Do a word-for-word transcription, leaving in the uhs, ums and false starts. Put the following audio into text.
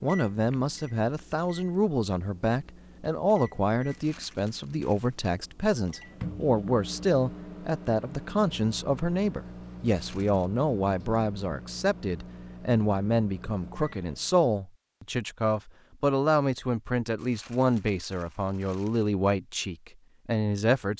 One of them must have had a thousand rubles on her back, and all acquired at the expense of the overtaxed peasant, or worse still, at that of the conscience of her neighbor. Yes, we all know why bribes are accepted, and why men become crooked in soul, Chichikov, but allow me to imprint at least one baser upon your lily-white cheek. And in his efforts